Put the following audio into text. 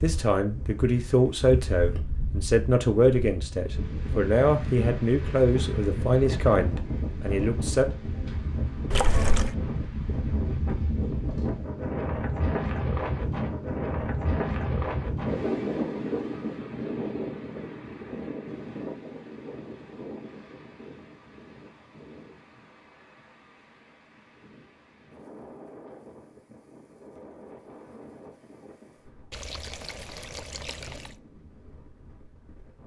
This time the goody thought so too, and said not a word against it, for now he had new clothes of the finest kind, and he looked so...